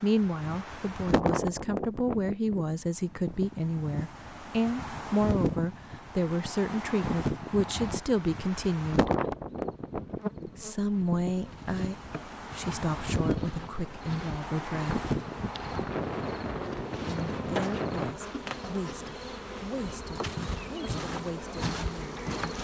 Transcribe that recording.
Meanwhile, the boy was as comfortable where he was as he could be anywhere, and, moreover, there was certain treatment which should still be continued. "Some way She stopped short with a quick indaudible breath. And there it was, wasted, wasted, and wasted away.